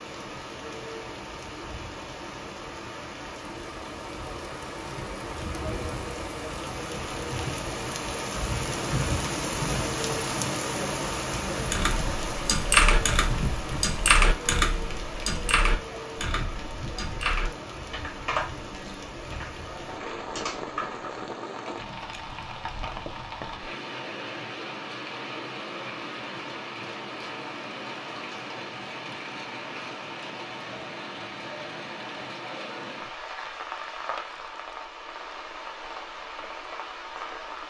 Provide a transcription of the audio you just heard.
(no speech)